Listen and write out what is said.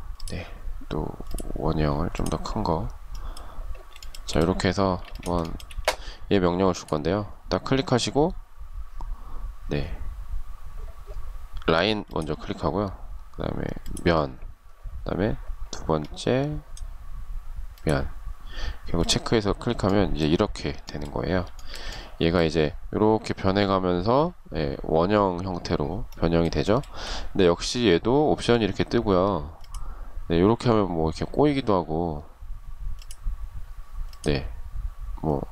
네, 또 원형을 좀 더 큰 거. 자, 이렇게 해서 한번 얘 명령을 줄 건데요. 딱 클릭하시고, 네, 라인 먼저 클릭하고요. 그 다음에 면, 그 다음에 두 번째 면, 그리고 체크해서 클릭하면 이제 이렇게 되는 거예요. 얘가 이제 이렇게 변해가면서 원형 형태로 변형이 되죠. 근데 역시 얘도 옵션이 이렇게 뜨고요. 네, 이렇게 하면 뭐 이렇게 꼬이기도 하고, 네, 뭐